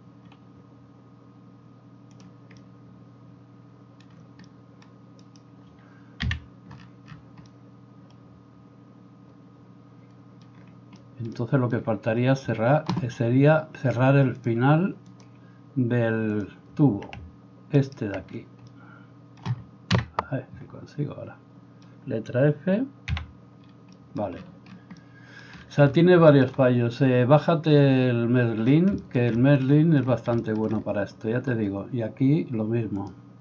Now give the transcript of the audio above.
Entonces lo que faltaría sería cerrar el final del tubo, este de aquí. A ver si consigo ahora. Letra F. Vale. O sea, tiene varios fallos. Bájate el Merlin, que el Merlin es bastante bueno para esto, ya te digo. Y aquí lo mismo.